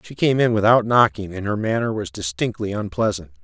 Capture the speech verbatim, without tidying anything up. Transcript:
She came in without knocking, and her manner was distinctly unpleasant.